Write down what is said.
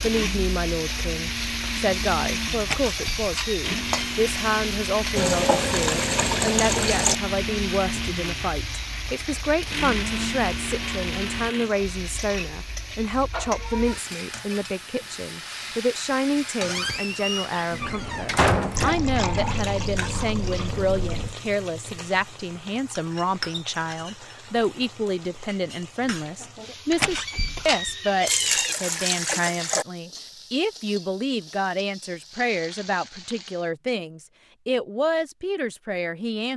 Believe me, my lord king, said Guy, for of course it was he. This hand has often held a sword, and never yet have I been worsted in a fight. It was great fun to shred citron and tan the raisin stoner, and help chop the mincemeat in the big kitchen, with its shining tins and general air of comfort. I know that had I been a sanguine, brilliant, careless, exacting, handsome, romping child, though equally dependent and friendless, Yes, but, said Dan triumphantly, if you believe God answers prayers about particular things, it was Peter's prayer he answered.